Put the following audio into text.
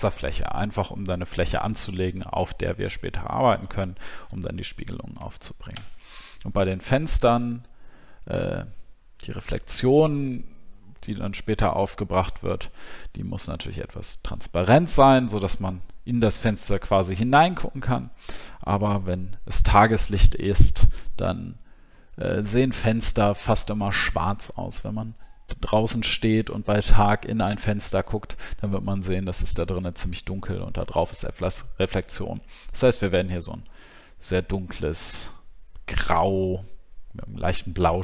Fläche, einfach um da eine Fläche anzulegen, auf der wir später arbeiten können, um dann die Spiegelung aufzubringen. Und bei den Fenstern die Reflexion, die dann später aufgebracht wird, die muss natürlich etwas transparent sein, sodass man in das Fenster quasi hineingucken kann. Aber wenn es Tageslicht ist, dann sehen Fenster fast immer schwarz aus. Wenn man draußen steht und bei Tag in ein Fenster guckt, dann wird man sehen, das ist da drinnen ziemlich dunkel und da drauf ist etwas Reflexion. Das heißt, wir werden hier so ein sehr dunkles Grau mit einem leichten Blau